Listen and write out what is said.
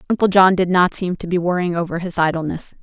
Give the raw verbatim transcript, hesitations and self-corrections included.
Uncle John did not seem to be worrying over his idleness.